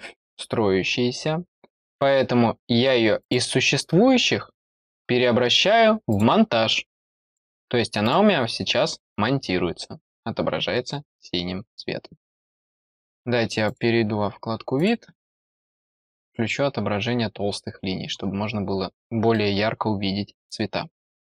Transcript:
строящиеся, поэтому я ее из существующих переобращаю в монтаж. То есть она у меня сейчас монтируется, отображается синим цветом. Давайте я перейду во вкладку «Вид», включу отображение толстых линий, чтобы можно было более ярко увидеть цвета.